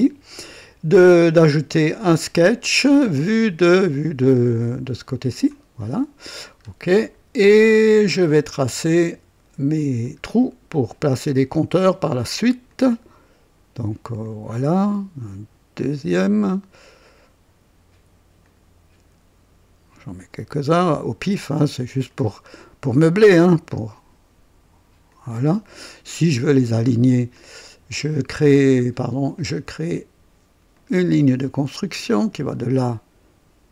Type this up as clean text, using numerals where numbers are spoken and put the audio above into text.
d'ajouter un sketch vu de ce côté-ci. Voilà. OK. Et je vais tracer mes trous pour placer les compteurs par la suite. Donc voilà, un deuxième. J'en mets quelques-uns au pif, hein, c'est juste pour meubler. Hein, voilà. Si je veux les aligner, je crée une ligne de construction qui va de là